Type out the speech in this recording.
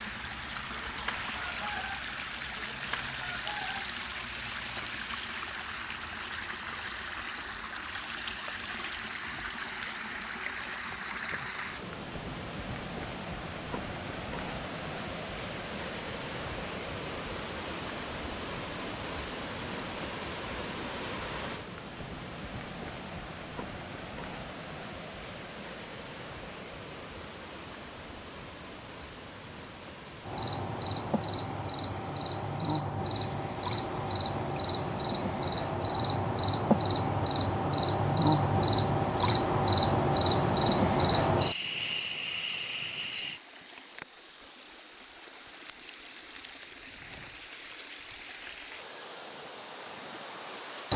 (no speech)